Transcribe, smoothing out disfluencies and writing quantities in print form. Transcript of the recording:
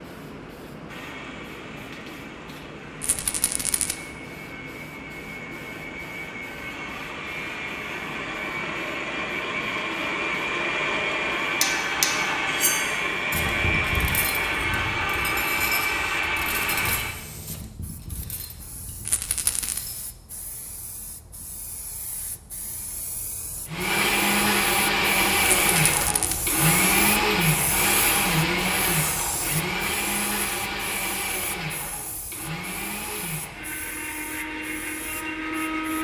(no speech)